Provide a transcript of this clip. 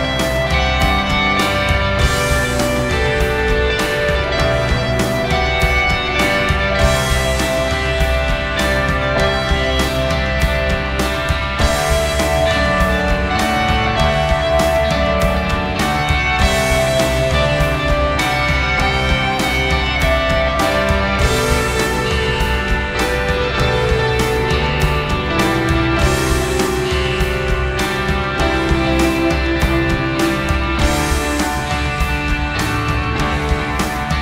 (no speech)